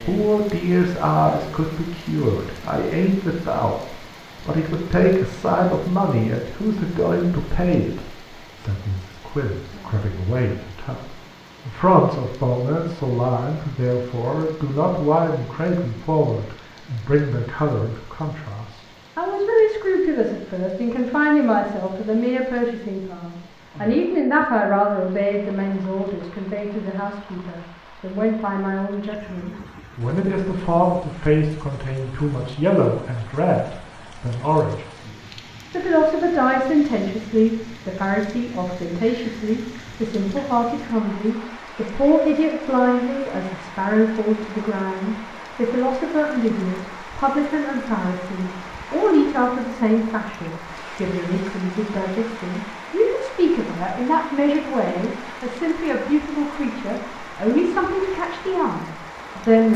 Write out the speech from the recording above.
Poor dear's eyes could be cured, I ain't the doubt, but it would take a sight of money, and who's a-going to pay it? Said Mrs. Quilp, scrubbing away at the tub. The fronts of bonnets so lined, therefore, do not widen greatly forward and bring their colour into contrast. I was very scrupulous at first in confining myself to the mere purchasing part, and even in that I rather obeyed the men's orders conveyed to the housekeeper than went by my own judgment. When it is the fault of the face to contain too much yellow and red, then orange. The philosopher dies sententiously, the Pharisee ostentatiously, the simple-hearted humbly, the poor idiot blindly as the sparrow falls to the ground, the philosopher and idiot, publican and Pharisee, all eat after the same fashion, giving an instant digestion. You can speak of her in that measured way as simply a beautiful creature, only something to catch the eye. Then